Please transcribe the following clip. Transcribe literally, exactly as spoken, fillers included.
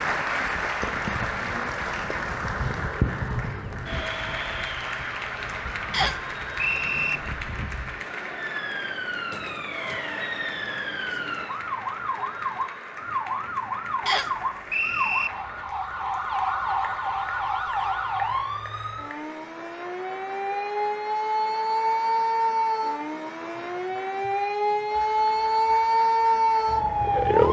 (no speech)